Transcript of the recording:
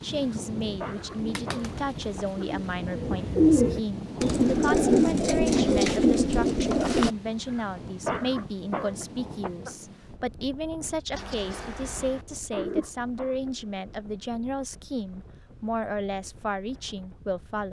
Change is made which immediately touches only a minor point in the scheme. The consequent arrangement of the structure of conventionalities may be inconspicuous, but even in such a case it is safe to say that some derangement of the general scheme, more or less far-reaching, will follow.